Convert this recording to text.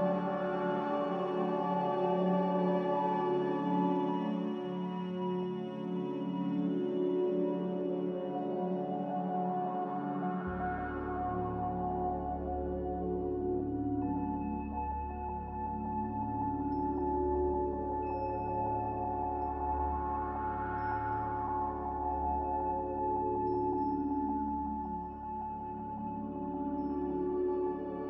(no speech)